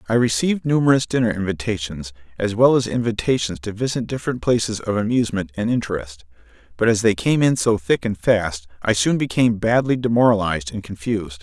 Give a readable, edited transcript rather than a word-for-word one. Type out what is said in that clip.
I received numerous dinner invitations, as well as invitations to visit different places of amusement and interest. But as they came in so thick and fast, I soon became badly demoralized and confused.